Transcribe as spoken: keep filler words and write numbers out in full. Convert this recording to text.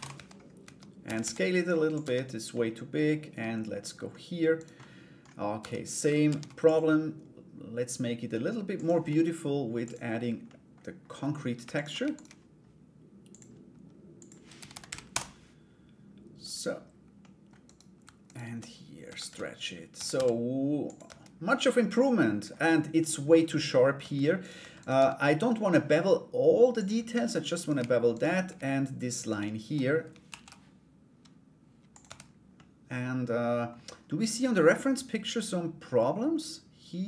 and scale it a little bit. It's way too big, and let's go here. Okay, same problem. Let's make it a little bit more beautiful with adding the concrete texture. So, and here, stretch it. So much of improvement, and it's way too sharp here. Uh, I don't want to bevel all the details, I just want to bevel that and this line here. And uh, do we see on the reference picture some problems?